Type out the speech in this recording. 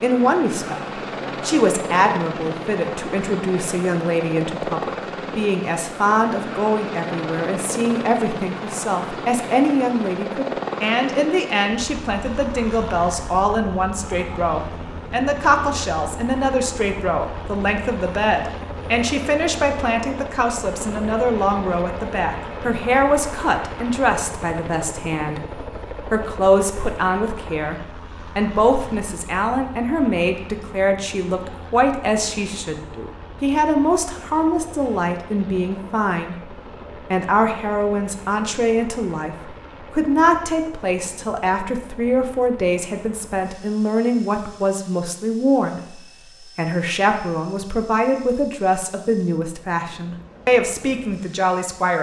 In one respect, she was admirably fitted to introduce a young lady into public, being as fond of going everywhere and seeing everything herself as any young lady could. And in the end, she planted the dingle bells all in one straight row, and the cockle shells in another straight row, the length of the bed. And she finished by planting the cowslips in another long row at the back. Her hair was cut and dressed by the best hand, her clothes put on with care, and both Mrs. Allen and her maid declared she looked quite as she should do. He had a most harmless delight in being fine, and our heroine's entree into life could not take place till after 3 or 4 days had been spent in learning what was mostly worn, and her chaperone was provided with a dress of the newest fashion. Way of speaking, the jolly squire